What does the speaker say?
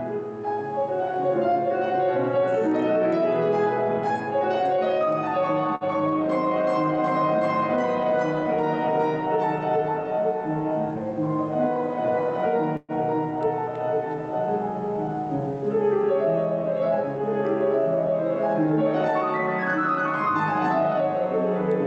(no speech)